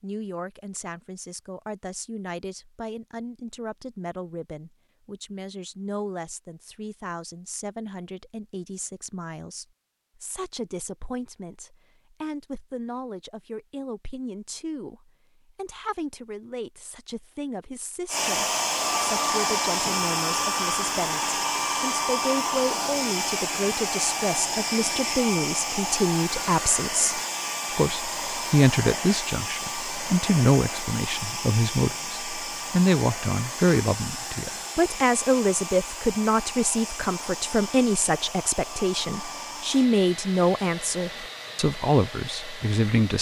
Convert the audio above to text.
New York and San Francisco are thus united by an uninterrupted metal ribbon, which measures no less than 3,786 miles. Such a disappointment, and with the knowledge of your ill opinion too, and having to relate such a thing of his sister. Such were the gentle murmurs of Mrs. Bennet, and they gave way only to the greater distress of Mr. Bingley's continued absence. Of course, he entered at this juncture into no explanation of his motives, and they walked on very lovingly together. But as Elizabeth could not receive comfort from any such expectation, she made no answer. Of Oliver's exhibiting